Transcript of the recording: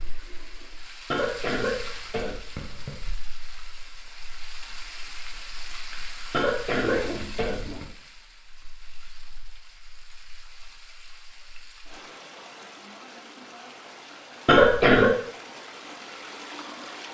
(no speech)